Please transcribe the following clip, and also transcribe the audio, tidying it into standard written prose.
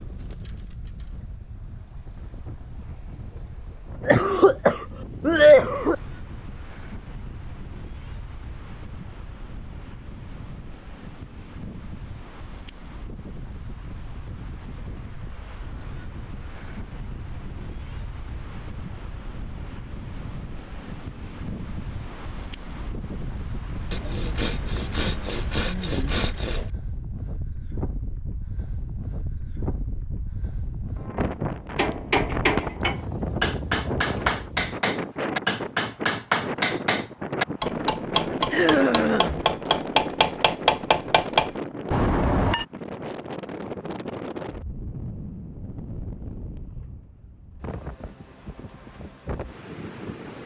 (no speech)